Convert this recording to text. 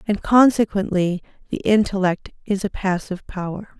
and consequently the intellect is a passive power.